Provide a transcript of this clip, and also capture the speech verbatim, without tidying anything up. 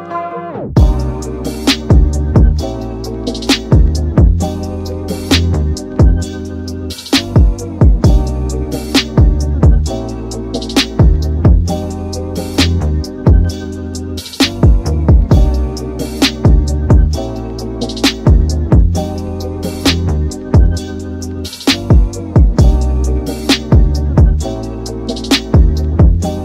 (no speech)